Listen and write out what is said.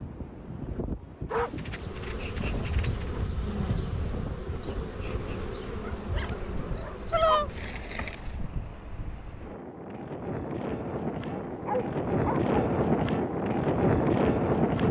(no speech)